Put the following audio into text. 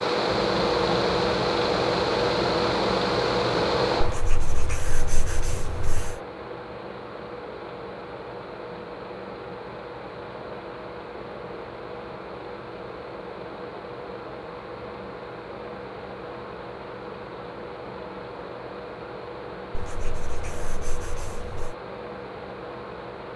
(no speech)